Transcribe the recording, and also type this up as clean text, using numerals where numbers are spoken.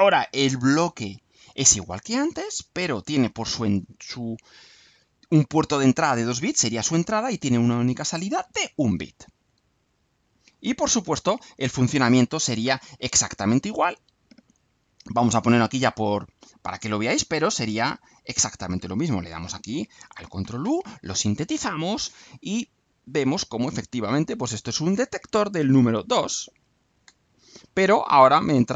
Ahora, el bloque es igual que antes, pero tiene por un puerto de entrada de 2 bits, sería su entrada, y tiene una única salida de 1 bit. Y por supuesto, el funcionamiento sería exactamente igual. Vamos a ponerlo aquí ya para que lo veáis, pero sería exactamente lo mismo. Le damos aquí al control U, lo sintetizamos y vemos cómo efectivamente pues esto es un detector del número 2. Pero ahora me entra